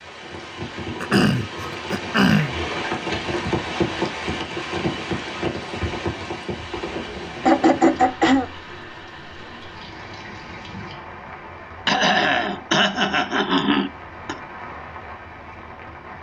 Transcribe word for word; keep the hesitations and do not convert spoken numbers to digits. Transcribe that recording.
(no speech)